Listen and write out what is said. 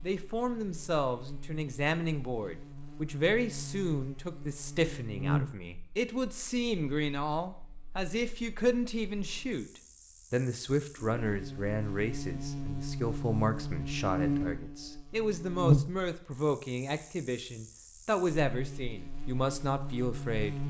They formed themselves into an examining board, which very soon took the stiffening out of me. "It would seem, Greenall, as if you couldn't even shoot." Then the swift runners ran races, and the skillful marksmen shot at targets. It was the most mirth-provoking exhibition that was ever seen. "You must not feel afraid,"